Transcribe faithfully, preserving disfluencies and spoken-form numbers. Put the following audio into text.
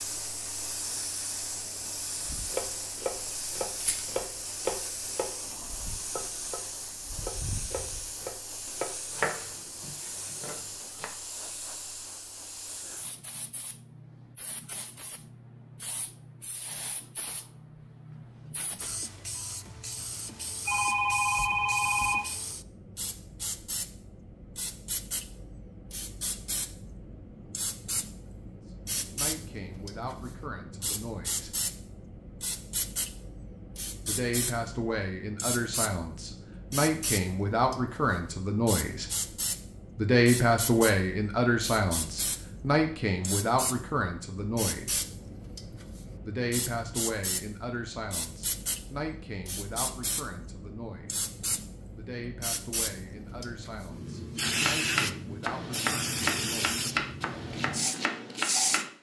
Came without recurrence of the noise. The day passed away in utter silence. Night came without recurrence of the noise. The day passed away in utter silence. Night came without recurrence of the noise. The day passed away in utter silence. Night came without recurrence of the noise. The day passed away in utter silence. Night came without recurrence of the noise.